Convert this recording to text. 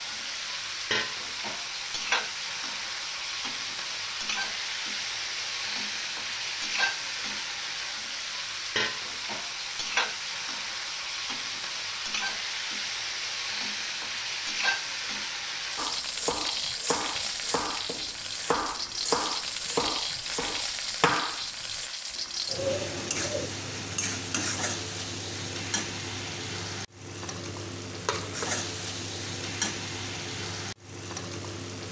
(no speech)